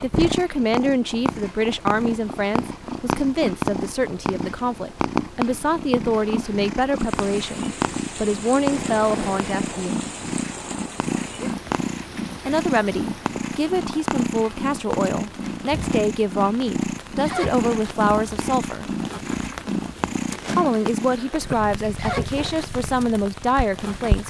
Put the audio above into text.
The future Commander-in-Chief of the British armies in France was convinced of the certainty of the conflict and besought the authorities to make better preparations, but his warnings fell upon deaf ears. Another remedy: give a teaspoonful of castor oil. Next day, give raw meat, dusted over with flowers of sulfur. Following is what he prescribes as efficacious for some of the most dire complaints